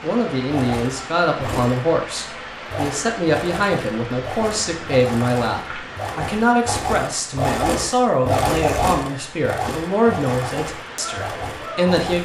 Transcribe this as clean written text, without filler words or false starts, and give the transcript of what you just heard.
One of the Indians got up upon the horse, and he set me up behind him with my poor sick babe in my lap. I cannot express to man the sorrow that lay upon my spirit, but the Lord knows it, and that he